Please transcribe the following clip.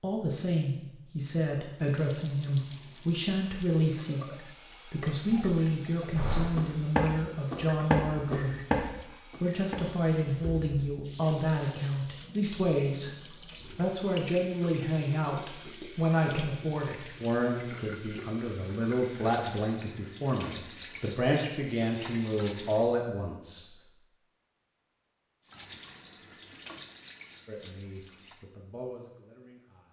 All the same, he said, addressing him, we shan't release you, because we believe you're concerned in the murder of John Marbury. We're justified in holding you on that account. Leastways, that's where I generally hang out, when I can afford it. Warren could be under the little flat blanket before me. The branch began to move all at once. Threatened me with the boa's